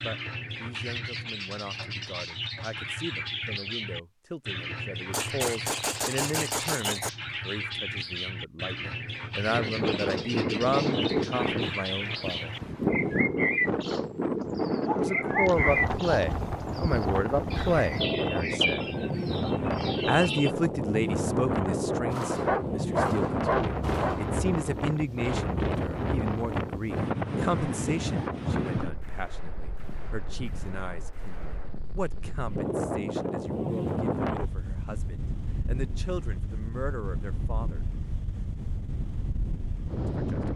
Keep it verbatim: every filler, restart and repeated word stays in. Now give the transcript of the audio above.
But these young gentlemen went off to the garden. I could see them from the window, tilting at each other with poles in a mimic tournament. Brave touches the young but lightning. And I remember that I beat a drum at the coffin of my own father. It was a quarrel about play. Oh my word, about play, Harry said. As the afflicted lady spoke in this strange song, Mister Steele continued, it seemed as if indignation moved her, even more than grief. Compensation, she went on passionately, her cheeks and eyes kindling. What compensation does your world give the widow for her husband, and the children for the murderer of their father?